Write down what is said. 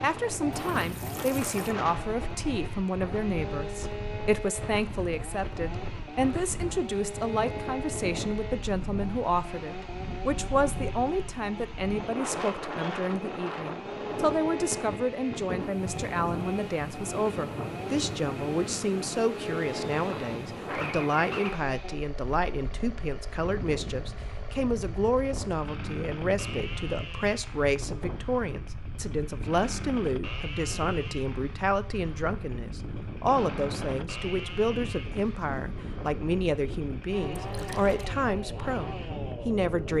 After some time, they received an offer of tea from one of their neighbors. It was thankfully accepted, and this introduced a light conversation with the gentleman who offered it, which was the only time that anybody spoke to them during the evening, till they were discovered and joined by Mr. Allen when the dance was over. This jumble, which seems so curious nowadays, of delight in piety and delight in twopence-colored mischiefs, came as a glorious novelty and respite to the oppressed race of Victorians. Incidents of lust and loot, of dishonesty and brutality and drunkenness, all of those things to which builders of empire, like many other human beings, are at times prone. He never dreamed